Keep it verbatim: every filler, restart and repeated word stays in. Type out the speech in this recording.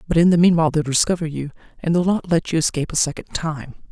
but in the meanwhile they'll discover you, and they'll not let you escape a second time.